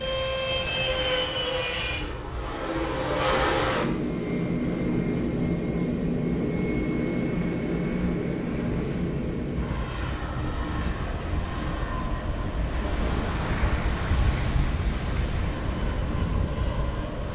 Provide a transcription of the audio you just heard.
(no speech)